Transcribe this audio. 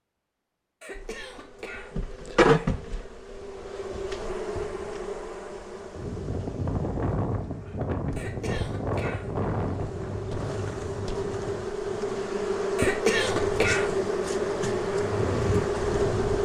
(no speech)